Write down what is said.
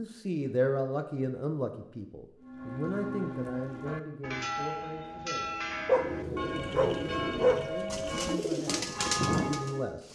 You see, there are lucky and unlucky people. And when I think that I am going to gain 4 francs a day, even less.